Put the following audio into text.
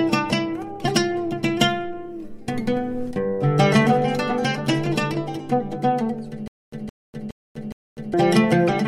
(no speech)